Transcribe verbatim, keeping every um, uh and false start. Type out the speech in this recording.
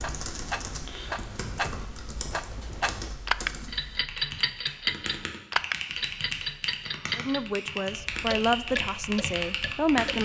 Of which was, for I loves the toss and say, Bill met them